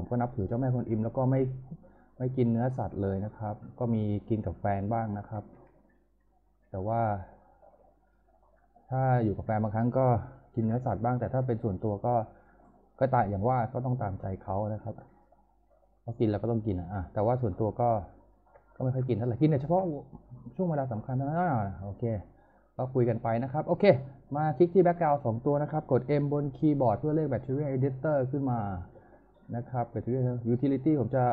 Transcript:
ก็นับถือเจ้าแม่กวนอิมแล้วก็ไม่กินเนื้อสัตว์เลยนะครับก็มีกินกับแฟนบ้างนะครับแต่ว่าถ้าอยู่กับแฟนบางครั้งก็กินเนื้อสัตว์บ้างแต่ถ้าเป็นส่วนตัวก็ตามอย่างว่าก็ต้องตามใจเขานะครับเขากินแล้วก็ต้องกินแต่ว่าส่วนตัวก็ไม่ค่อยกินเท่าไหร่กินเฉพาะช่วงเวลาสำคัญโอเคก็คุยกันไปนะครับโอเคมาคลิกที่แบ็กกราวด์2ตัวนะครับกด M บนคีย์บอร์ดเพื่อเลือก Battery Editor ขึ้นมานะครับ Battery Utility ผมจะ